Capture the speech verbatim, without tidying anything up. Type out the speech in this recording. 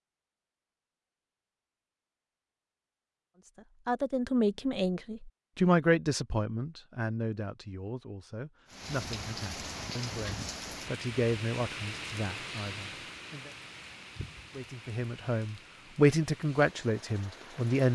monster other than to make him angry. To my great disappointment, and no doubt to yours also, nothing had happened in Brent, but he gave no utterance to that either. And then, waiting for him at home, waiting to congratulate him on the end